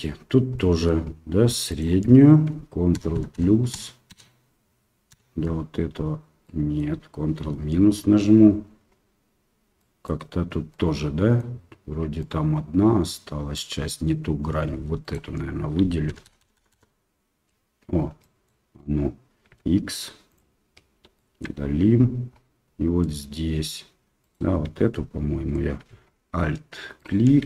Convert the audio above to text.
Тут тоже, да, среднюю. Ctrl плюс. Да, вот этого нет. Ctrl минус нажму. Как-то тут тоже, да, вроде там одна осталась часть, не ту грань. Вот эту, наверное, выделю. О, ну, X. Удалим. И вот здесь. Да, вот эту, по-моему, я Alt-клик.